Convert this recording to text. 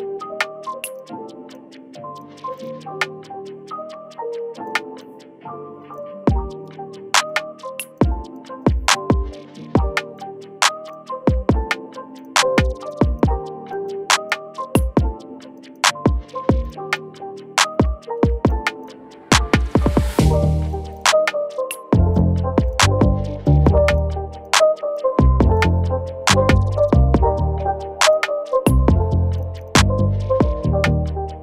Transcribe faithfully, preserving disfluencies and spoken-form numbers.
(no speech)